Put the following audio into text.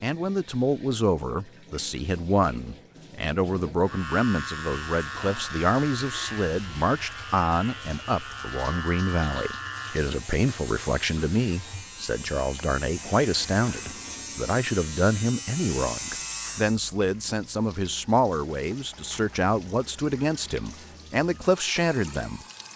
And when the tumult was over, the sea had won, and over the broken remnants of those red cliffs the armies of Slid marched on and up the long green valley. "It is a painful reflection to me," said Charles Darnay, quite astounded, "that I should have done him any wrong." Then Slid sent some of his smaller waves to search out what stood against him, and the cliffs shattered them.